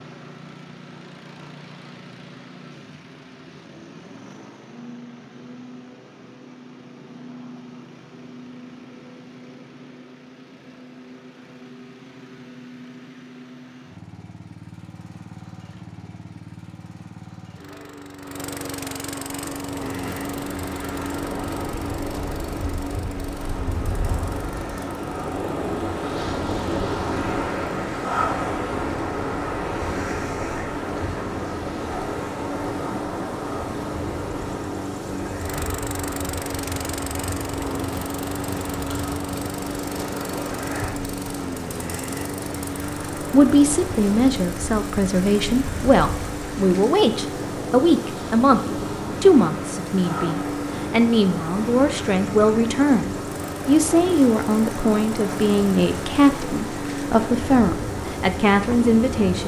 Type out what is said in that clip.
Would be simply a measure of self-preservation? Well, we will wait. A week, a month, 2 months if need be. And meanwhile, your strength will return. You say you were on the point of being made captain of the Pharaoh at Catherine's invitation.